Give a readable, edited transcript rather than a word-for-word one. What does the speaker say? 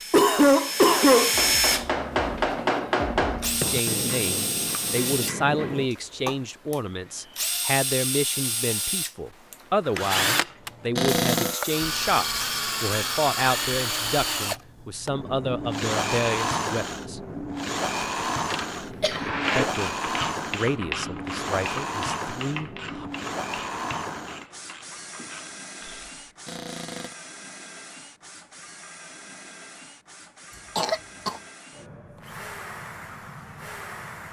Name, they would have silently exchanged ornaments had their missions been peaceful. Otherwise, they would have exchanged shots or have fought out their introduction with some other of their various weapons. The radius of this rifle is 3.